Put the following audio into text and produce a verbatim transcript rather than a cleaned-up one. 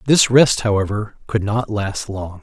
This rest, however, could not last long.